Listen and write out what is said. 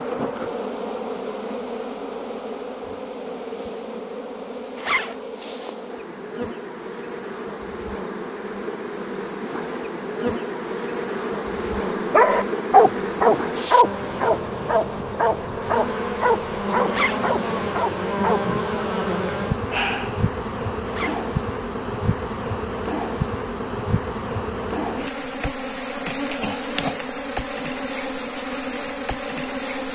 (no speech)